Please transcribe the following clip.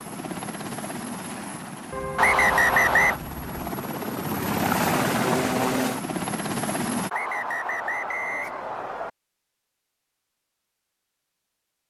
(no speech)